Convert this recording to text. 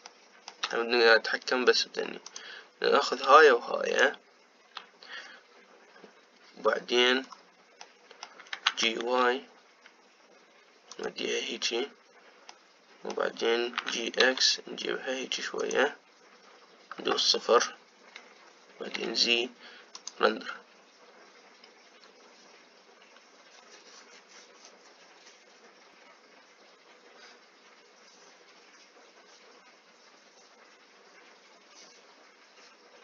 اني اتحكم بس بدني ناخذ هاي وهاي وبعدين جي واي نوديها هيجي وبعدين جي اكس نجيبها هيجي شوية ندوس 0 بعدين زي رندر